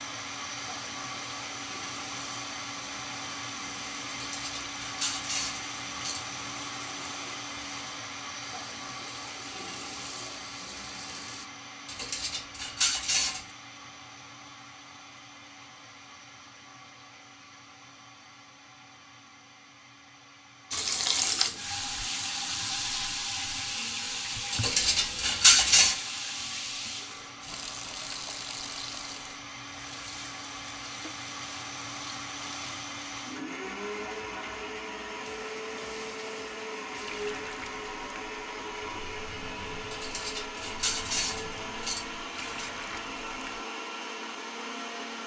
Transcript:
(no speech)